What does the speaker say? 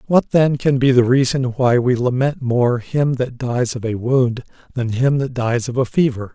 What then can be the reason why we lament more him that dies of a wound than him that dies of a fever?